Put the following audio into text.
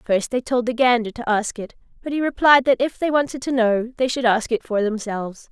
First they told the gander to ask it, but he replied that if they wanted to know, they should ask it for themselves.